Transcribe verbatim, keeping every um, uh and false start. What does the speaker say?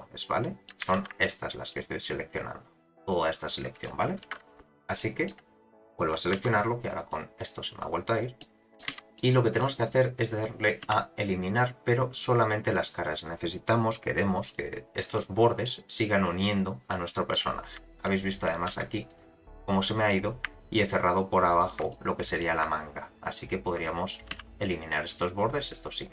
Pues, ¿vale? Son estas las que estoy seleccionando. Toda esta selección, ¿vale? Así que vuelvo a seleccionarlo, que ahora con esto se me ha vuelto a ir. Y lo que tenemos que hacer es darle a eliminar, pero solamente las caras. Necesitamos, queremos que estos bordes sigan uniendo a nuestro personaje. Habéis visto además aquí cómo se me ha ido y he cerrado por abajo lo que sería la manga. Así que podríamos eliminar estos bordes. Estos sí